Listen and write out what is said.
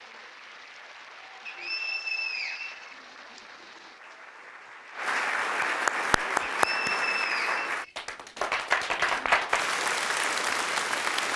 (no speech)